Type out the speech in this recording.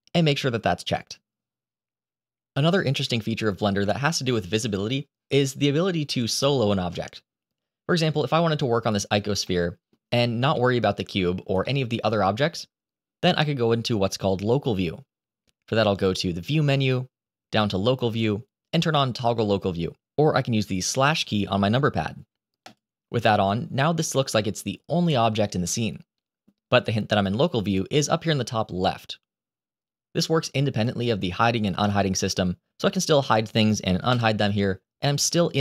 and make sure that that's checked. Another interesting feature of Blender that has to do with visibility is the ability to solo an object. For example, if I wanted to work on this icosphere and not worry about the cube or any of the other objects, then I could go into what's called local view. For that, I'll go to the view menu, down to local view, and turn on toggle local view. Or I can use the slash key on my number pad. With that on, now this looks like it's the only object in the scene. But the hint that I'm in local view is up here in the top left. This works independently of the hiding and unhiding system, so I can still hide things and unhide them here, and I'm still in